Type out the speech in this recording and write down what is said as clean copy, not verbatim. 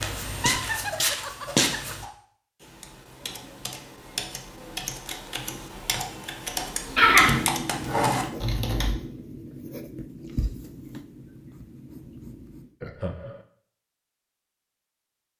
(no speech)